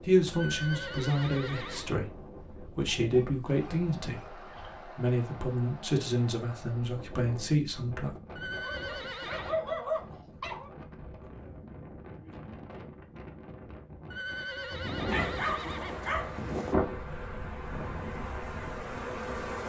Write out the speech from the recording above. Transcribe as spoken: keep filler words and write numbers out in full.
Hugh's function was to preside over history, which she did with great dignity, many of the prominent citizens of Athens occupying seats on the platform.